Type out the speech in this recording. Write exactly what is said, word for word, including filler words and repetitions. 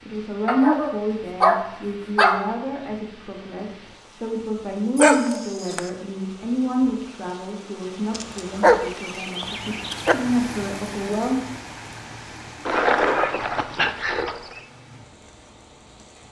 It is a wonderful day with the weather as it progressed, so it was by no means the weather in which anyone would travel who was not driven to the feeling of the overwhelmed